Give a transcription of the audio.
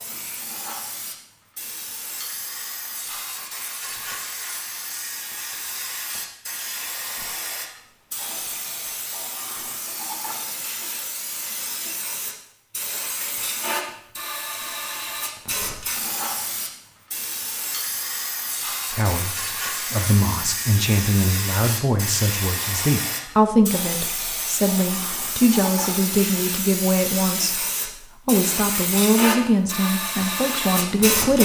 Power of the mosque, and chanting in a loud voice such words as these. I'll think of it, said Link, too jealous of his dignity to give way at once. Always thought the world was against him, and folks wanted to get quit